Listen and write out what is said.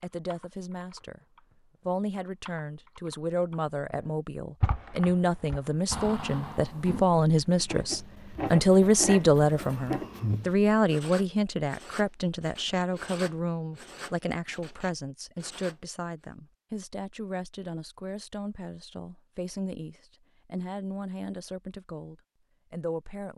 at the death of his master. Volney had returned to his widowed mother at Mobile and knew nothing of the misfortune that had befallen his mistress until he received a letter from her. The reality of what he hinted at crept into that shadow-covered room like an actual presence and stood beside them. His statue rested on a square stone pedestal facing the east and had in one hand a serpent of gold, and though apparently